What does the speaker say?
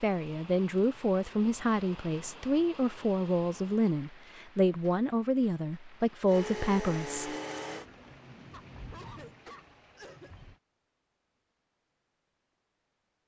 Feria then drew forth from his hiding-place 3 or 4 rolls of linen, laid one over the other, like folds of papyrus.